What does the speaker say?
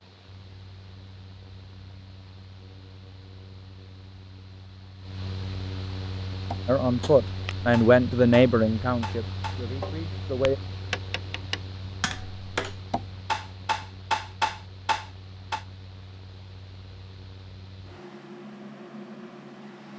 On foot and went to the neighboring townships till he reached the way.